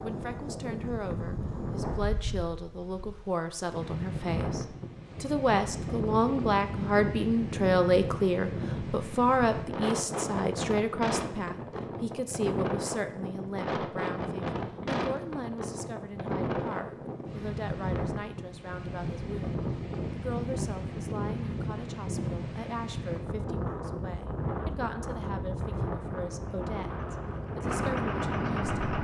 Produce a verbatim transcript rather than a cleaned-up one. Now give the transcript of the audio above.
When Freckles turned her over, his blood chilled, the look of horror settled on her face. To the west, the long, black, hard-beaten trail lay clear, but far up the east side, straight across the path, he could see what was certainly a limp, brown figure. When Thornton Lyne was discovered in Hyde Park, with Odette Rider's nightdress round about his wound, the girl herself was lying in a cottage hospital at Ashford, fifty miles away. He had gotten into the habit of thinking of her as Odette, a discovery which amused him.